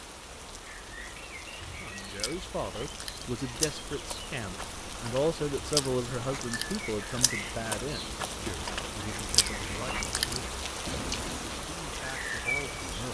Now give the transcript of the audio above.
Joe's father was a desperate scamp, and also that several of her husband's people had come to bad ends. Sure.